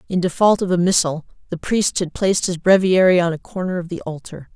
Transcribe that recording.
In default of a missal, the priest had placed his breviary on a corner of the altar.